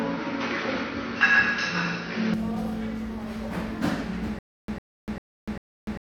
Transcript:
(no speech)